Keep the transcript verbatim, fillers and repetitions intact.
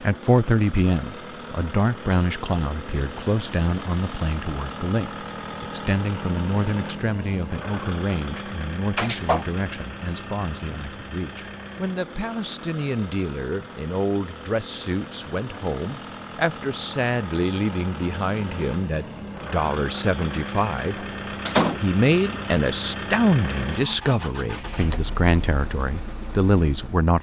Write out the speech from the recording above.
At four thirty p m, a dark brownish cloud appeared close down on the plain towards the lake, extending from the northern extremity of the Oka Range in a northeasterly direction as far as the eye could reach. When the Palestinian dealer in old dress suits went home, after sadly leaving behind him that one dollar seventy-five, he made an astounding discovery. In this grand territory, the lilies were not